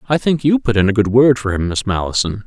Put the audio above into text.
I think you put in a good word for him, Miss Malleson.